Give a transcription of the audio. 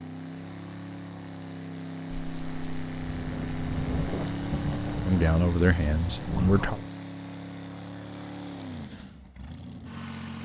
Down over their hands, and we're talking.